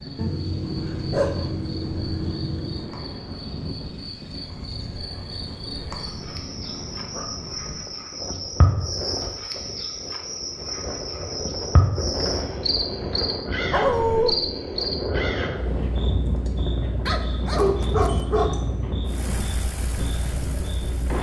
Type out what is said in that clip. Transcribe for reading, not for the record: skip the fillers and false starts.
(no speech)